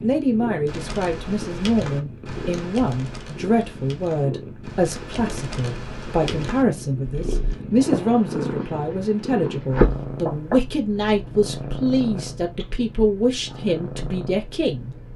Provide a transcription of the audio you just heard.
Lady Myrie described Mrs. Norman in one dreadful word as classical. By comparison with this, Mrs. Romsey's reply was intelligible. The wicked knight was pleased that the people wished him to be their king.